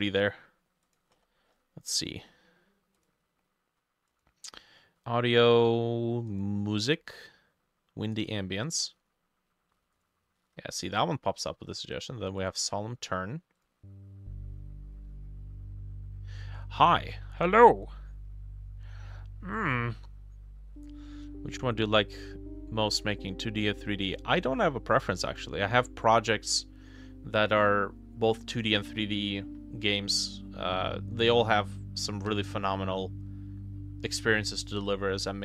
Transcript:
there. Let's see. Audio, music, windy ambience. Yeah, see, that one pops up with a suggestion. Then we have solemn turn. Hi. Hello. Which one do you like most, making 2D or 3D? I don't have a preference, actually. I have projects that are both 2D and 3D games. They all have some really phenomenal experiences to deliver as I'm